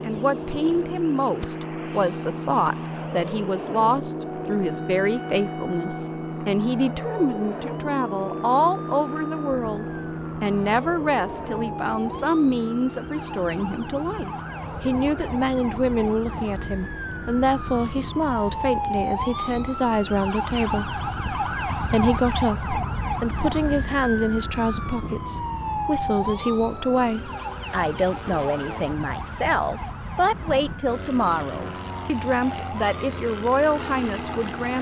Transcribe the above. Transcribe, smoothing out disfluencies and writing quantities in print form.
and what pained him most was the thought that he was lost through his very faithfulness. And he determined to travel all over the world, and never rest till he found some means of restoring him to life. He knew that men and women were looking at him, and therefore he smiled faintly as he turned his eyes round the table. Then he got up, and putting his hands in his trouser pockets, whistled as he walked away. "I don't know anything myself, but wait till tomorrow." He dreamt that if your Royal Highness would grant